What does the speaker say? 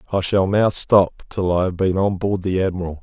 I shall now stop till I have been on board the Admiral.